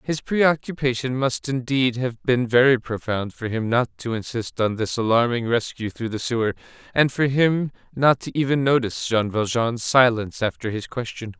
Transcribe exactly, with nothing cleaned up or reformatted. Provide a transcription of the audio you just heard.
His preoccupation must indeed have been very profound for him not to insist on this alarming rescue through the sewer, and for him not to even notice Jean Valjean's silence after his question.